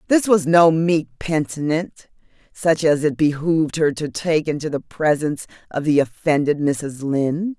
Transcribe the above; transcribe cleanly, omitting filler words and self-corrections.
This was no meek penitent, such as it behooved her to take into the presence of the offended Mrs. Lynde.